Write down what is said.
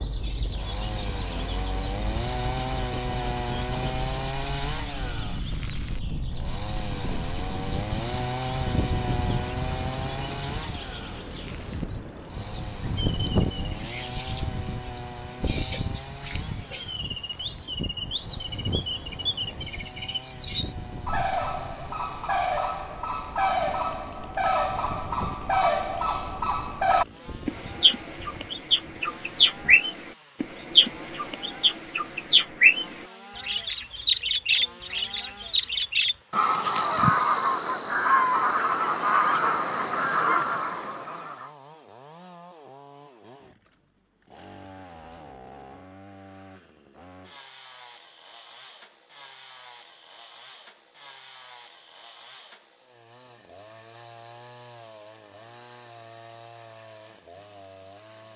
(no speech)